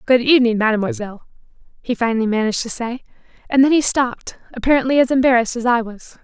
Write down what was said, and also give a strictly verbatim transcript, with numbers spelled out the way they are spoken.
"Good evening, mademoiselle," he finally managed to say, and then he stopped, apparently as embarrassed as I was.